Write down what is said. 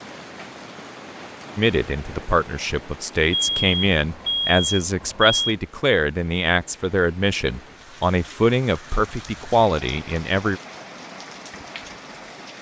admitted into the partnership of states came in, as is expressly declared in the acts for their admission, on a footing of perfect equality in every